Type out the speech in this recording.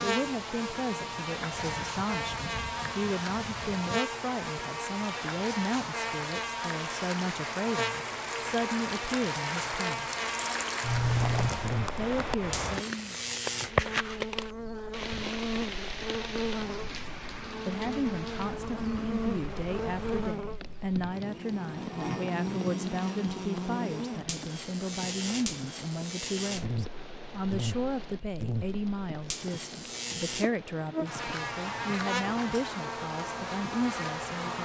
It would have been pleasant to witness his astonishment. He would not have been more frightened had some of the old mountain spirits they are so much afraid of, suddenly appeared in his path. They appeared so near, that having them constantly in view day after day, and night after night, we afterwards found them to be fires that had been kindled by the Indians among the Tueres, on the shore of the bay 80 miles distant. The character of these people we had now additional cause of uneasiness in regard.